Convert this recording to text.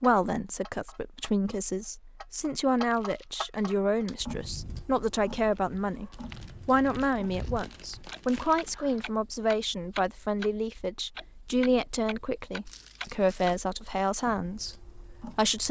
"Well, then," said Cuthbert, between kisses, "since you are now rich, and your own mistress, not that I care about the money, why not marry me at once?" When quite screened from observation by the friendly leafage, Juliet turned quickly. "Her affairs out of Hale's hands?" "I should say